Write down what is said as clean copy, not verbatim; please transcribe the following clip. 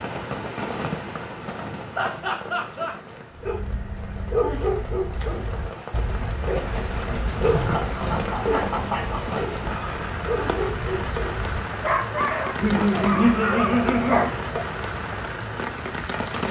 (no speech)